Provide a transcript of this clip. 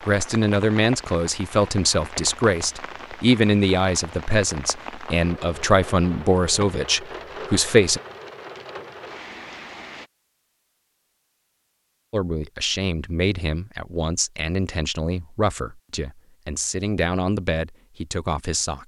Dressed in another man's clothes, he felt himself disgraced, even in the eyes of the peasants and of Trifon Borisovich, whose face ashamed made him at once and intentionally rougher. And sitting down on the bed, he took off his sock.